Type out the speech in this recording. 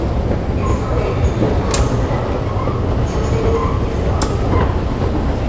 (no speech)